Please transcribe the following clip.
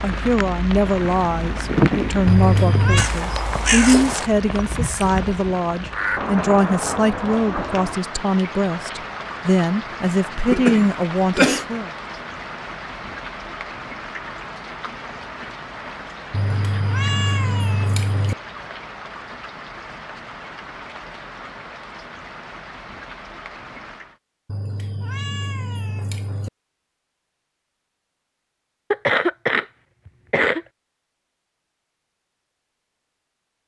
A Huron never lies, returned Margwa coldly, leaning his head against the side of the lodge and drawing his slight robe across his tawny breast. Then, as if pitying a want of skill,